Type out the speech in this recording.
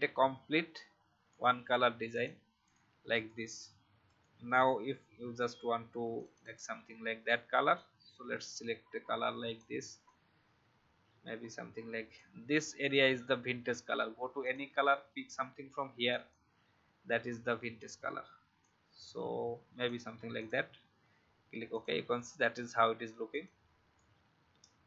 a complete one color design like this. Now if you just want to make something like that color, so let's select a color like this, maybe something like this area is the vintage color. Go to any color, pick something from here, that is the vintage color. So maybe something like that, click OK. You can see that is how it is looking.